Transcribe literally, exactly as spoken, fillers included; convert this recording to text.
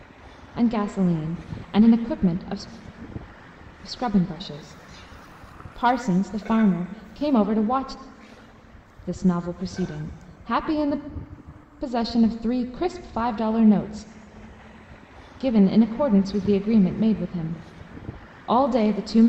and gasoline, and an equipment of scrubbing brushes. Parsons, the farmer, came over to watch this novel proceeding, happy in the possession of three crisp five-dollar notes, given in accordance with the agreement made with him. All day the two